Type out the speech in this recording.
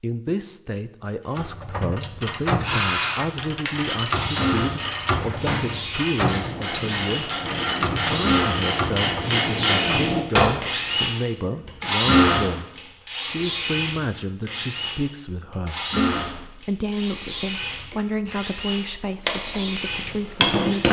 In this state, I asked her to think back as vividly as she could of that experience of her youth. She imagined herself meeting that pretty girl, the neighbor, once more. She used to imagine that she speaks with her. And Dan looked at him, wondering how the boyish face would change if the truth was revealed.